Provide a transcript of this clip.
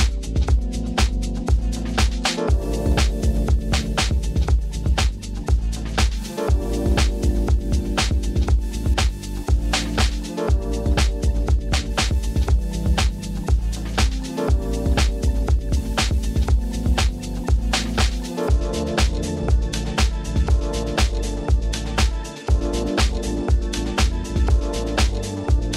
(no speech)